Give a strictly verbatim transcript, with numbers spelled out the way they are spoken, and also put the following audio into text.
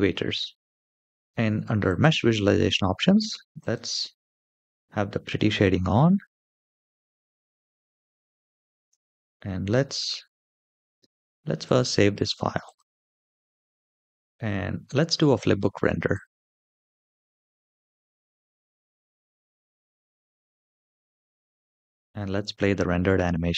waiters. And under mesh visualization options, let's have the pretty shading on. And let's let's first save this file. And let's do a flipbook render. And let's play the rendered animation.